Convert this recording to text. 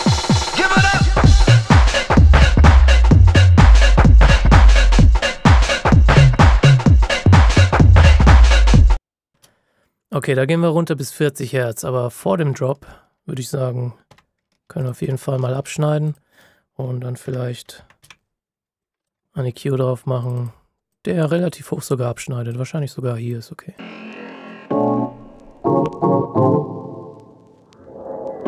Okay, da gehen wir runter bis 40 Hertz, aber vor dem Drop würde ich sagen, können wir auf jeden Fall mal abschneiden und dann vielleicht eine EQ drauf machen, der relativ hoch sogar abschneidet. Wahrscheinlich sogar hier ist okay.